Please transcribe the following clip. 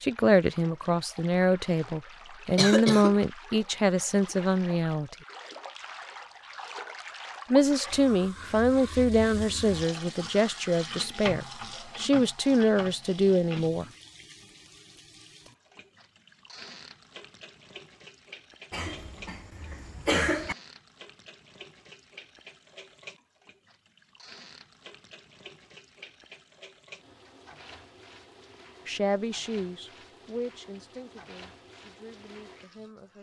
She glared at him across the narrow table, and in the moment each had a sense of unreality. Mrs. Toomey finally threw down her scissors with a gesture of despair. She was too nervous to do any more. Shabby shoes, which instinctively she drew beneath the hem of her